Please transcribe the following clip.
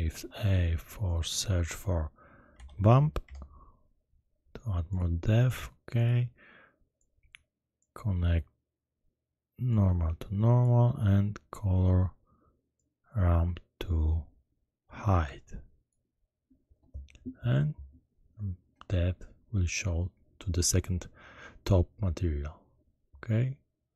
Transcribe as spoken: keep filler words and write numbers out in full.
A for search for bump to add more depth. Okay, connect normal to normal and color ramp to height, and that will show to the second top material. Okay,